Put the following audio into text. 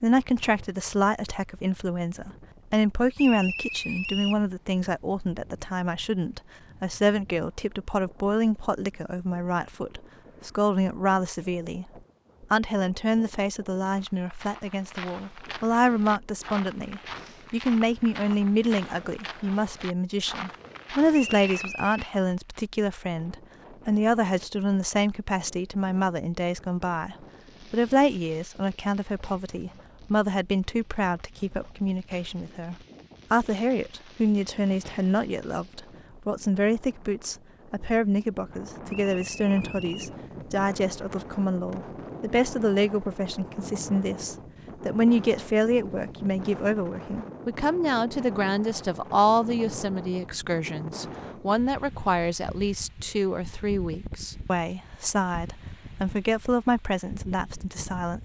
Then I contracted a slight attack of influenza, and in poking around the kitchen, doing one of the things I oughtn't at the time I shouldn't, a servant girl tipped a pot of boiling pot liquor over my right foot, scalding it rather severely. Aunt Helen turned the face of the large mirror flat against the wall, while I remarked despondently, "You can make me only middling ugly, you must be a magician." One of these ladies was Aunt Helen's particular friend, and the other had stood in the same capacity to my mother in days gone by. But of late years, on account of her poverty, Mother had been too proud to keep up communication with her. Arthur Herriot, whom the attorneys had not yet loved, brought some very thick boots, a pair of knickerbockers, together with Stone and Toddy's Digest of the Common Law. The best of the legal profession consists in this, that when you get fairly at work, you may give over working. We come now to the grandest of all the Yosemite excursions, one that requires at least 2 or 3 weeks. Sighed, and forgetful of my presence, lapsed into silence.